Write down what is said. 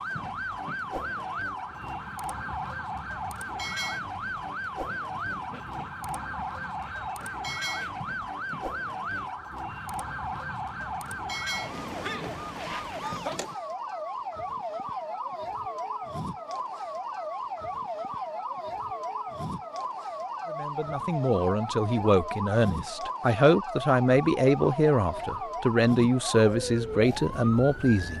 Nothing more until he woke in earnest. I hope that I may be able hereafter to render you services greater and more pleasing